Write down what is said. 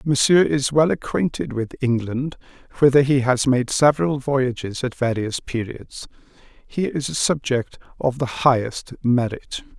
Monsieur is well acquainted with England, whither he has made several voyages at various periods. He is a subject of the highest merit.